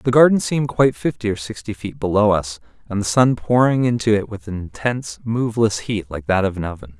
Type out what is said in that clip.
The garden seemed quite 50 or 60 feet below us, and the sun pouring into it with intense, moveless heat like that of an oven.